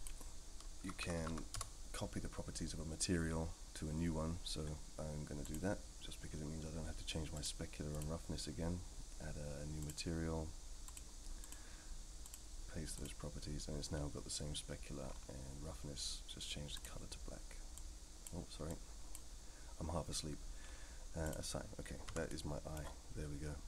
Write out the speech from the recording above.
you can copy the properties of a material to a new one, so I'm going to do that just because it means I don't have to change my specular and roughness again. Add a new material, paste those properties, and it's now got the same specular and roughness, just change the color to black. Oh, sorry, I'm half asleep. Assign, okay, that is my eye, there we go.